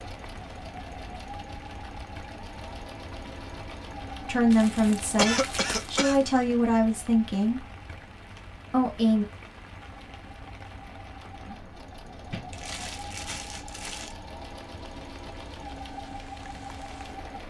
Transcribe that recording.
turn them from its sight. Shall I tell you what I was thinking? Oh, Amy.